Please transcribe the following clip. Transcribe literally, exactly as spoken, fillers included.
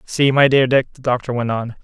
see, my dear Dick, the doctor went on,